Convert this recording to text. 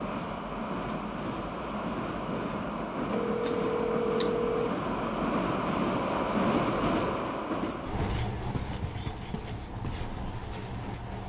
(no speech)